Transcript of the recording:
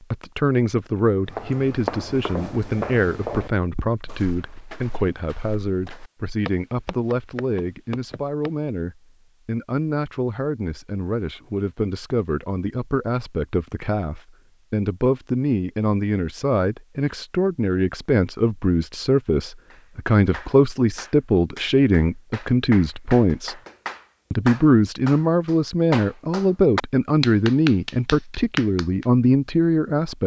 At the turnings of the road he made his decision with an air of profound promptitude, and quite haphazard, proceeding up the left leg in a spiral manner. An unnatural hardness and redness would have been discovered on the upper aspect of the calf, and above the knee and on the inner side an extraordinary expanse of bruised surface, a kind of closely stippled shading of contused points, to be bruised in a marvellous manner all about and under the knee, and particularly on the interior aspect